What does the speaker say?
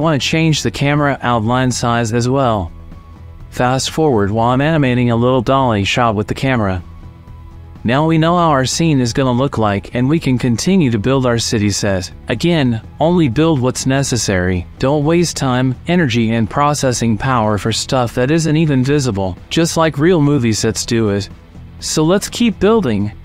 I want to change the camera outline size as well. Fast forward while I'm animating a little dolly shot with the camera. Now we know how our scene is going to look like, and we can continue to build our city set. Again, only build what's necessary. Don't waste time, energy, and processing power for stuff that isn't even visible, just like real movie sets do it. So let's keep building.